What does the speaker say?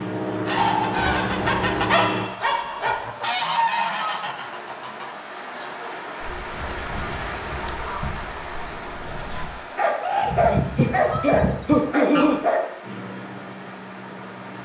(no speech)